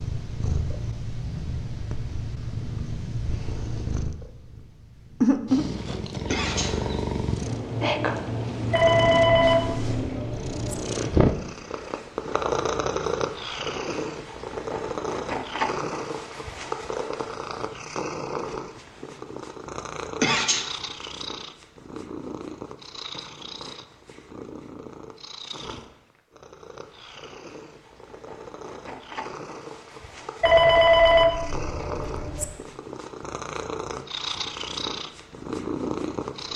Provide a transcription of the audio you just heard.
Ecco.